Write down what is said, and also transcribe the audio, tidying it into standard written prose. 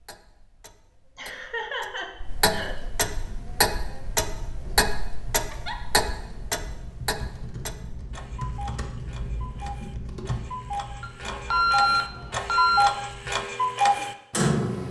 (no speech)